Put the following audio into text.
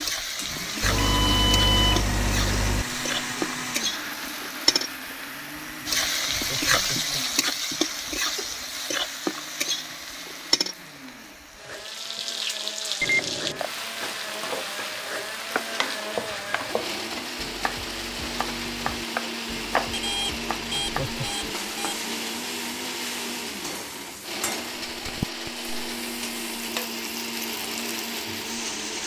(no speech)